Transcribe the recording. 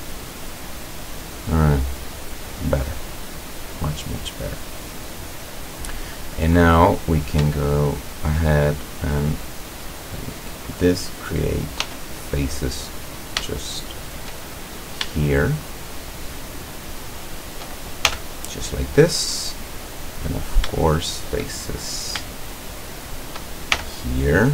Better. Much better. And now we can go ahead and this create faces just here, just like this, and of course faces here.